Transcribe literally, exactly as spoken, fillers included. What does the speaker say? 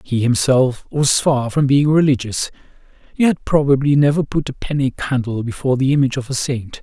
He himself was far from being religious. He had probably never put a penny candle before the image of a saint,